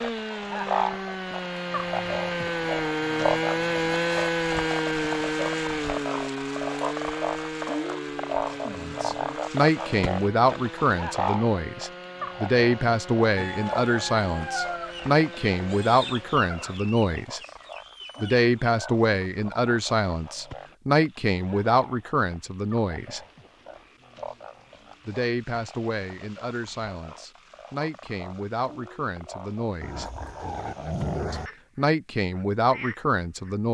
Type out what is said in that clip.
Night came without recurrence of the noise. The day passed away in utter silence. Night came without recurrence of the noise. The day passed away in utter silence. Night came without recurrence of the noise. The day passed away in utter silence. Night came without recurrence of the noise. Night came without recurrence of the noise.